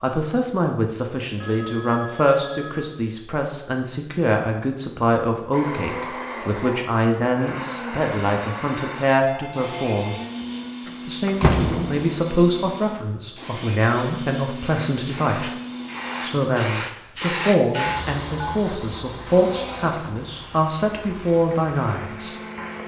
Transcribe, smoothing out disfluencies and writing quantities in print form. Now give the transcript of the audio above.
I possess my wits sufficiently to run first to Christie's press and secure a good supply of oatcake, with which I then sped like a hunted hare to perform. The same too may be supposed of reference, of renown, and of pleasant delight. So then, the form and the causes of forced happiness are set before thine eyes.